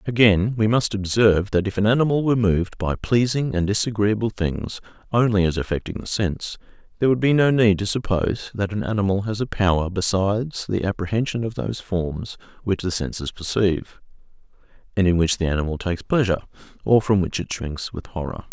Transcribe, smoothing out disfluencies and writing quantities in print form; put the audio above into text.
Again, we must observe that if an animal were moved by pleasing and disagreeable things only as affecting the sense, there would be no need to suppose that an animal has a power besides the apprehension of those forms which the senses perceive, and in which the animal takes pleasure, or from which it shrinks with horror.